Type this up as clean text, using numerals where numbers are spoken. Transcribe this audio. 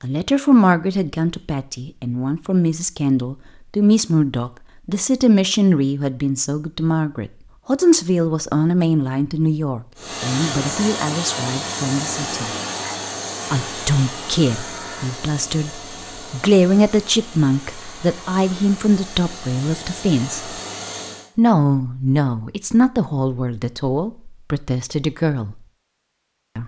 A letter from Margaret had gone to Patty, and one from Mrs. Kendall to Miss Murdoch, the city missionary who had been so good to Margaret. Houghtonsville was on a main line to New York, and but a few hours' ride from the city. "I don't care," he blustered, glaring at the chipmunk that eyed him from the top rail of the fence. No, it's not the whole world at all," protested the girl.